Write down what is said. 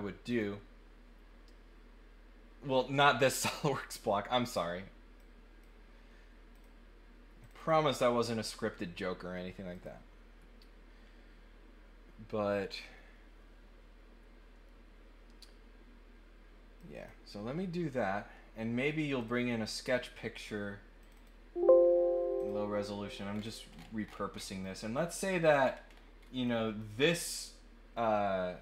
would do. Well, not this SOLIDWORKS block. I'm sorry. I promise that wasn't a scripted joke or anything like that. But yeah, so let me do that, and maybe you'll bring in a sketch picture, low resolution. I'm just repurposing this, and let's say that, you know, this